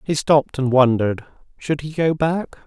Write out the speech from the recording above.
He stopped and wondered, should he go back?